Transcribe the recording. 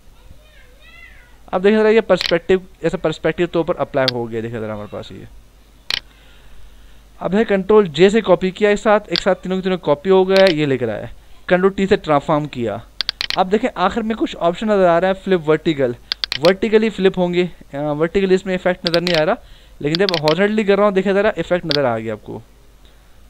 अब देखिए ज़रा ये पर्सपेक्टिव, ऐसा पर्सपेक्टिव तो ऊपर अप्लाई हो गया, देखिए ज़रा हमारे पास ये। अब है कंट्रोल जे से कॉपी किया एक साथ तीनों की तीनों कॉपी हो गया, ये लेकर आया। कंट्रोल टी से ट्रांसफॉर्म किया। अब देखें आखिर में कुछ ऑप्शन नज़र आ रहा है, फ्लिप वर्टिकली फ्लिप होंगे, वर्टिकली इसमें इफेक्ट नज़र नहीं आ रहा, लेकिन जब हॉरिजॉन्टली कर रहा हूँ देखिए ज़रा इफेक्ट नज़र आ गया आपको।